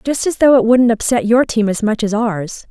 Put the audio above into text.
just as though it wouldn't upset your team as much as ours.